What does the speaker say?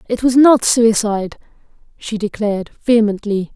"It was not suicide," she declared vehemently.